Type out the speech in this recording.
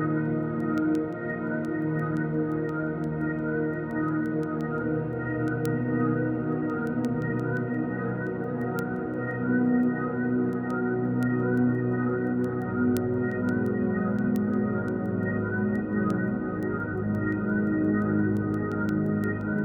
(no speech)